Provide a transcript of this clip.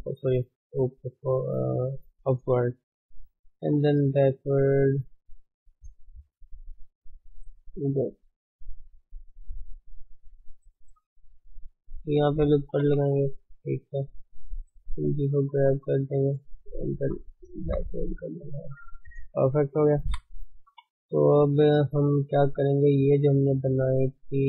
upward, and then backward. यहाँ पे loop पर लगाएंगे, ठीक है, को ग्रैब कर देंगे, बैकवर्ड कर देंगे, परफेक्ट हो गया। तो अब हम क्या करेंगे, ये जो हमने बनाई थी